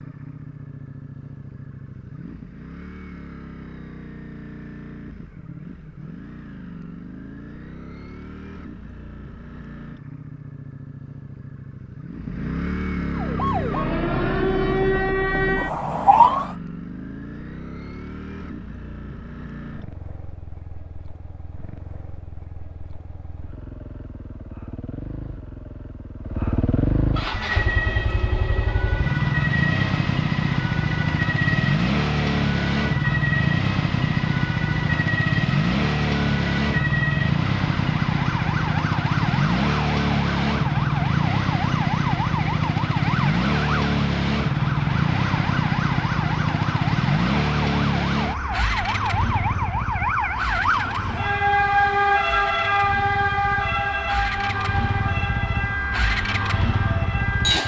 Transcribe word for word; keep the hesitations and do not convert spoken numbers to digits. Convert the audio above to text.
(no speech)